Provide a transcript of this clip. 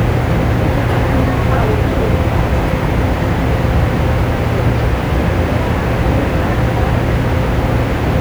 (no speech)